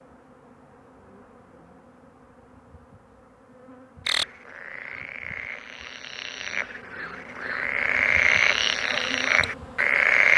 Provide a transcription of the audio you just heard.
(no speech)